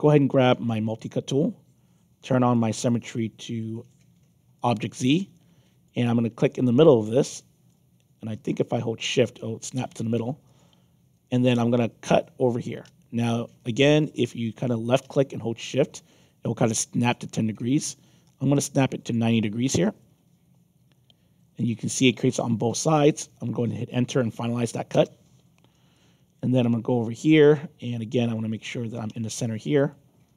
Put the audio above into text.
go ahead and grab my multi-cut tool, turn on my symmetry to Object Z, and I'm going to click in the middle of this, and I think if I hold Shift, it'll snap to the middle, and then I'm going to cut over here. Now, again, if you kind of left-click and hold Shift, it will kind of snap to 10 degrees. I'm going to snap it to 90 degrees here, and you can see it creates on both sides. I'm going to hit Enter and finalize that cut. And then I'm going to go over here, and again, I want to make sure that I'm in the center here.